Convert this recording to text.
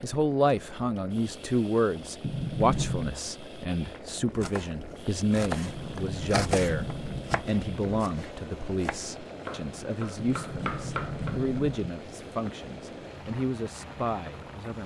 His whole life hung on these two words, watchfulness and supervision. His name was Javert, and he belonged to the police. Of his usefulness, the religion of his functions, and he was a spy